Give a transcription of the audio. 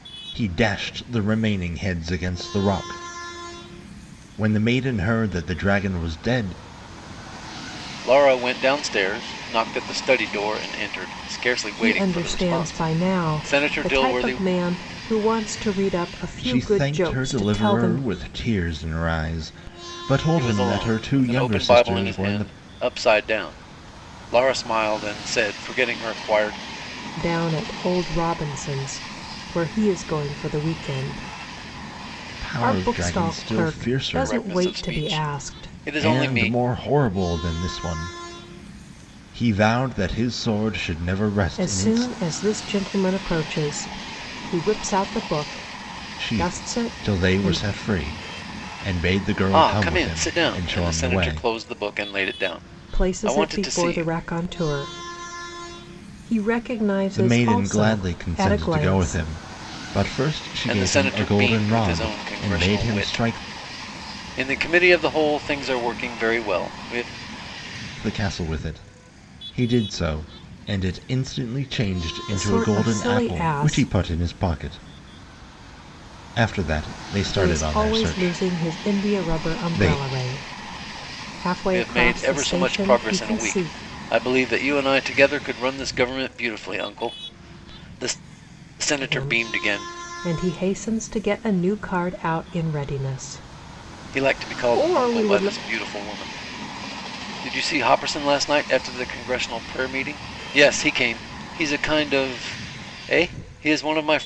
He dashed the remaining heads against the rock. When the maiden heard that the dragon was dead, Laura went downstairs, knocked at the study door, and entered, scarcely waiting for the response. He understands by now Senator Dilworthy, type of man who wants to read up a few good jokes to tell them. She thanked her deliverer with tears in her eyes, but told him that her two younger sisters were in the upside down. Laura smiled and said, forgetting her acquired, down at old Robinson's, where he is going for the weekend. Our bookstall clerk doesn't wait to be asked. It is only me. And more horrible than this one. He vowed that his sword should never rest in its... As soon as this gentleman approaches, he whips out the book, dusts it, till they were set free, and bade the girl come with him, sit down. And show him the way. The senator closed the book and laid it down. Places it before the raconteur. He recognizes the maiden gladly consented to go with him, but first she gave him a golden rod and made him strike. In the committee of the whole, things are working very well. The castle with it. He did so, and it instantly changed into a golden apple, which he put in his pocket. After that, they started on their search. Losing his India rubber umbrella ray. Halfway across the station, we have made ever so much progress in a week. I believe that you and I together could run this government beautifully, Uncle. The senator beamed again. And he hastens to get a new card out in readiness. He liked to be called Uncle by this beautiful woman. Did you see Hopperson last night after the congressional prayer meeting? Yes, he came. He's a kind of... He is one of my